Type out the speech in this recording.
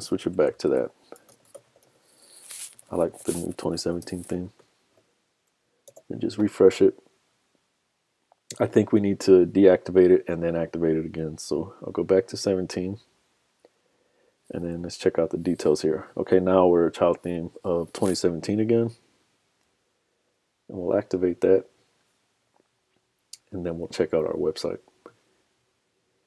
switch it back to that. I like the new 2017 theme. And just refresh it. I think we need to deactivate it and then activate it again. So I'll go back to 17. And then let's check out the details here. Okay, now we're a child theme of 2017 again. And we'll activate that. And then we'll check out our website.